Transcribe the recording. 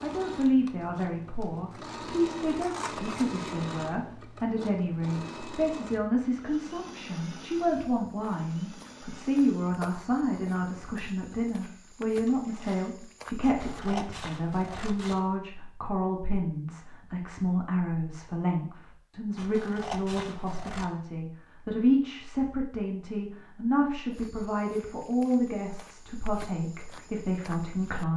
I don't believe they are very poor. At least they don't speak as if they were. And at any rate, Bess's illness is consumption. She won't want wine. Could see you were on our side in our discussion at dinner. Were you not, Miss Hale? She kept its weight together by 2 large coral pins, like small arrows for length. Britain's rigorous laws of hospitality, that of each separate dainty enough should be provided for all the guests to partake if they felt inclined.